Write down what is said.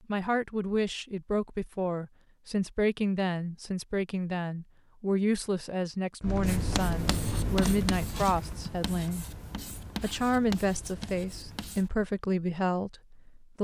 My heart would wish it broke before, since breaking then, were useless as next morning's sun, where midnight frosts had lain. A charm invests a face, imperfectly beheld.